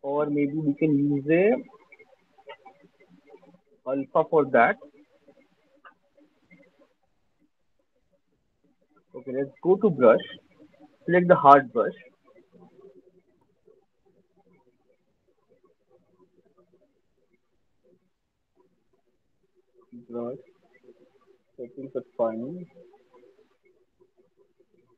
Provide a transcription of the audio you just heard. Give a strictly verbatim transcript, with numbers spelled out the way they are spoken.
or maybe we can use a alpha for that. Okay, let's go to brush, select the hard brush. Brush, settings are fine.